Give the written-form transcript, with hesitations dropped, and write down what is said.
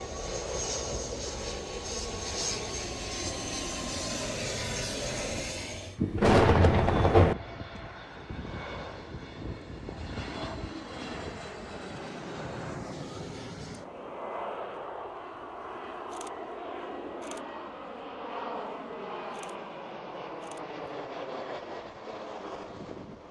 (no speech)